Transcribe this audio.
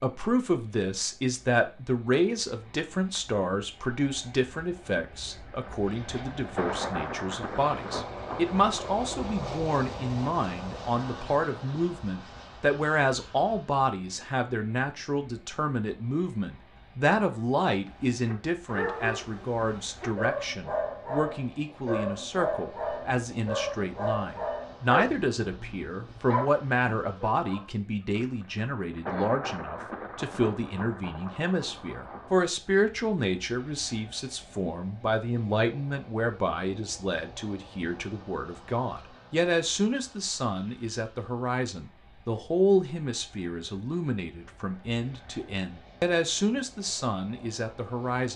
A proof of this is that the rays of different stars produce different effects according to the diverse natures of bodies. It must also be borne in mind on the part of movement that whereas all bodies have their natural determinate movement, that of light is indifferent as regards direction, working equally in a circle as in a straight line. Neither does it appear from what matter a body can be daily generated large enough to fill the intervening hemisphere. For a spiritual nature receives its form by the enlightenment whereby it is led to adhere to the Word of God. Yet as soon as the sun is at the horizon, the whole hemisphere is illuminated from end to end. Yet as soon as the sun is at the horizon,